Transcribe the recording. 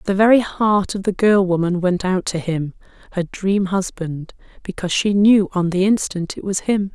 The very heart of the girl woman went out to him, her dream husband, because she knew on the instant it was him.